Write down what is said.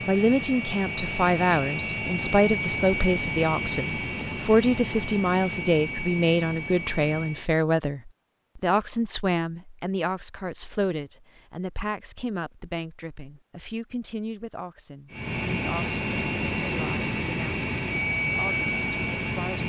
By limiting camp to 5 hours, in spite of the slow pace of the oxen, 40 to 50 miles a day could be made on a good trail in fair weather. The oxen swam, and the ox carts floated, and the packs came up the bank dripping. A few continued with oxen, and these oxen could safely rise to the mountains. August, bars